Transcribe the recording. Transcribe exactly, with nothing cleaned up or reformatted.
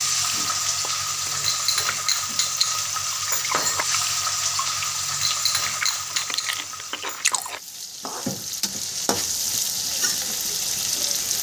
(no speech)